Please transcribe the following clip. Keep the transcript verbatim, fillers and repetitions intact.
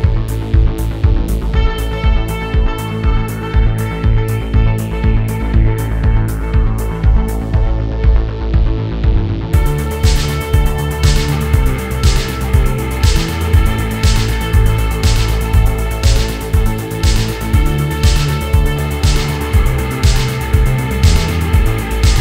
(no speech)